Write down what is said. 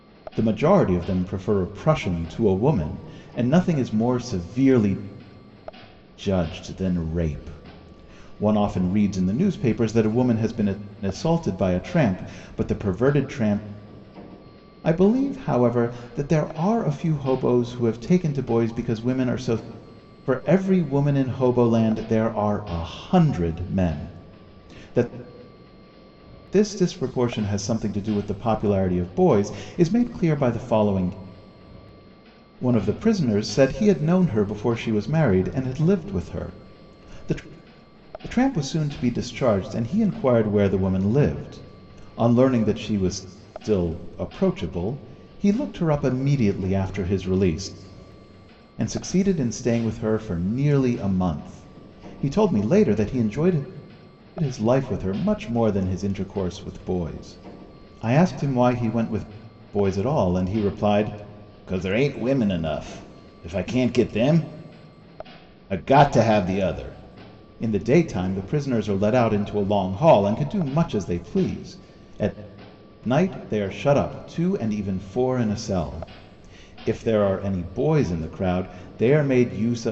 The majority of them prefer a Prussian to a woman, and nothing is more severely judged than rape. One often reads in the newspapers that a woman has been assaulted by a tramp, but the perverted tramp... I believe, however, that there are a few hobos who have taken to boys because women are so... For every woman in Hoboland, there are 100 men. That this disproportion has something to do with the popularity of boys is made clear by the following. One of the prisoners said he had known her before she was married and had lived with her. The tramp was soon to be discharged, and he inquired where the woman lived. On learning that she was still approachable, he looked her up immediately after his release, and succeeded in staying with her for nearly a month. He told me later that he enjoyed his life with her much more than his intercourse with boys. I asked him why he went with boys at all, and he replied, "'Cause there ain't women enough. If I can't get them, I got to have the other." In the daytime, the prisoners are let out into a long hall and can do much as they please. At night, they are shut up, 2 and even 4 in a cell. If there are any boys in the crowd, they are made use of